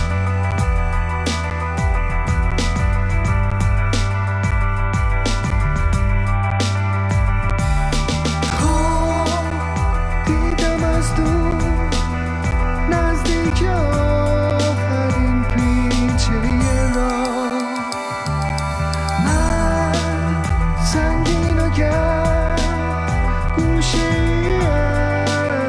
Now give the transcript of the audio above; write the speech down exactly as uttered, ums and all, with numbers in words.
(no speech)